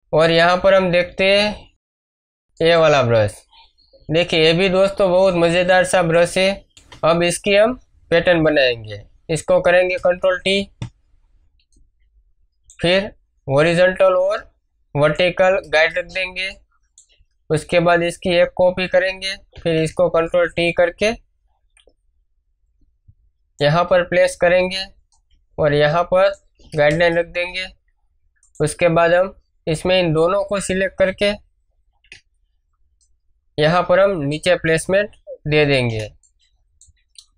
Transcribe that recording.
और यहाँ पर हम देखते हैं ये वाला ब्रश। देखिए ये भी दोस्तों बहुत मज़ेदार सा ब्रश है। अब इसकी हम पैटर्न बनाएंगे। इसको करेंगे Ctrl+T, फिर हॉरिजॉन्टल और वर्टिकल गाइड रख देंगे। उसके बाद इसकी एक कॉपी करेंगे, फिर इसको Ctrl+T करके यहाँ पर प्लेस करेंगे और यहाँ पर गाइडलाइन रख देंगे। उसके बाद हम इसमें इन दोनों को सिलेक्ट करके यहाँ पर हम नीचे प्लेसमेंट दे देंगे।